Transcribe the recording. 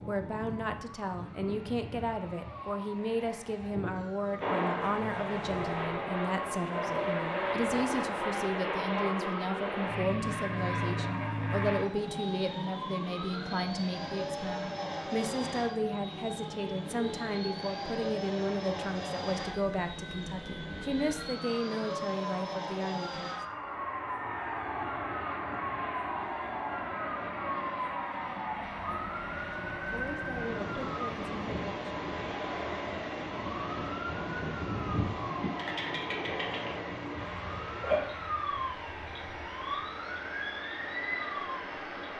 We're bound not to tell, and you can't get out of it, for he made us give him our word on the honor of a gentleman, and that settles it, you know. It is easy to foresee that the Indians will never conform to civilization, or that it will be too late whenever they may be inclined to make the experiment. Mrs. Dudley had hesitated some time before putting it in one of the trunks that was to go back to Kentucky. She missed the gay military life of the Army Corps.